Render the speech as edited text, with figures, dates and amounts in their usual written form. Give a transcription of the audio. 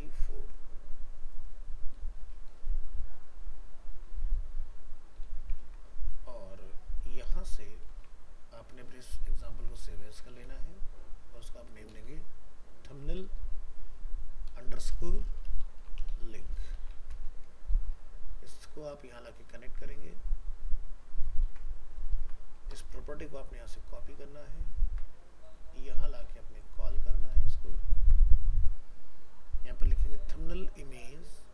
e4. और यहाँ से आपने अपने एग्जाम्पल को सेव एज कर लेना है और उसका आप नेम देंगे थंबनेल अंडरस्कोर लिंक। इसको आप यहाँ लाके कनेक्ट करेंगे। इस प्रॉपर्टी को आपने यहाँ से कॉपी करना है, यहाँ लाके अपने कॉल करना है। इसको यहाँ पर लिखेंगे थंबनेल इमेज